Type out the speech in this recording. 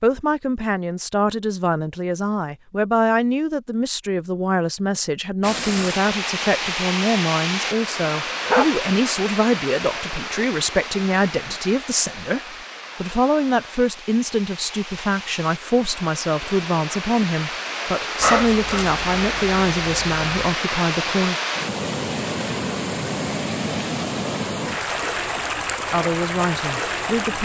Both my companions started as violently as I, whereby I knew that the mystery of the wireless message had not been without its effect upon their minds also. "Have you any sort of idea, Dr. Petrie, respecting the identity of the sender?" But following that first instant of stupefaction, I forced myself to advance upon him. But suddenly looking up, I met the eyes of this man who occupied the corner. Other was writing. Read the